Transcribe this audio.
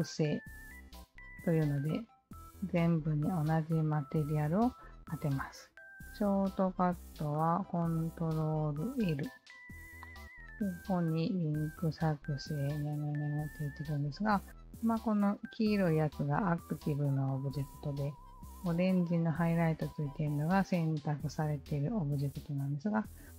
性というので、全部に同じマテリアルを当てます。ショートカットはコントロール L。ここにリンク作成って言ってるんですが、この黄色いやつがアクティブなオブジェクトで、オレンジのハイライトついているのが選択されているオブジェクトなんですが、